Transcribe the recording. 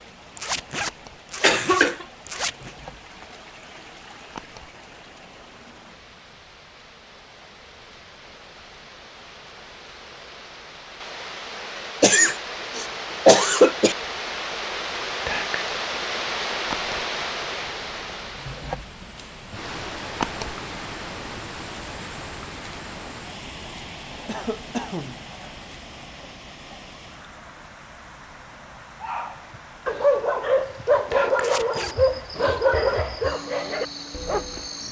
(no speech)